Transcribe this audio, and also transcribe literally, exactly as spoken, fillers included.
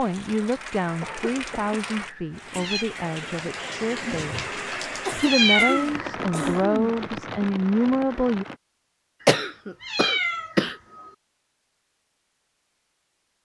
You look down three thousand feet over the edge of its sheer face to the meadows and groves and innumerable